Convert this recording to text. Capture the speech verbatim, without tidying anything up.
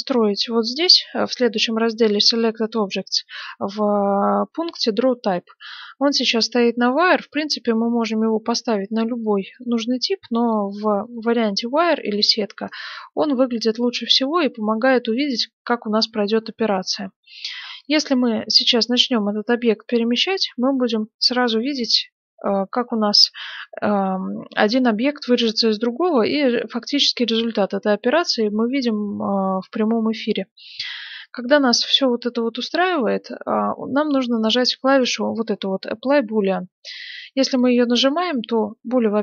строить вот здесь, в следующем разделе Selected Objects, в пункте Draw Type. Он сейчас стоит на Wire. В принципе, мы можем его поставить на любой нужный тип, но в варианте Wire или сетка он выглядит лучше всего и помогает увидеть, как у нас пройдет операция. Если мы сейчас начнем этот объект перемещать, мы будем сразу видеть, как у нас один объект вырежется из другого, и фактически результат этой операции мы видим в прямом эфире. Когда нас все вот это вот устраивает, нам нужно нажать клавишу вот эту вот Apply Boolean. Если мы ее нажимаем, то булевая